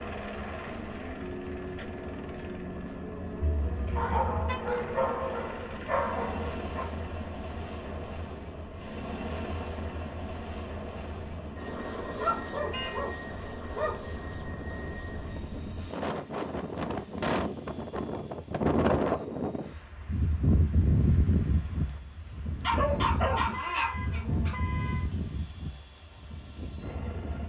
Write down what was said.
(no speech)